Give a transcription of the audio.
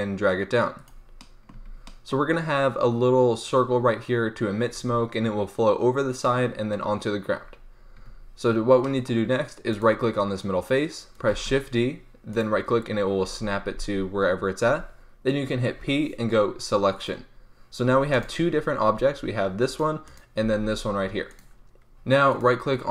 and drag it down. So we're going to have a little circle right here to emit smoke, and it will flow over the side and then onto the ground. So what we need to do next is right click on this middle face, press Shift D, then right click and it will snap it to wherever it's at. Then you can hit P and go selection. So now we have two different objects. We have this one and then this one right here. Now right click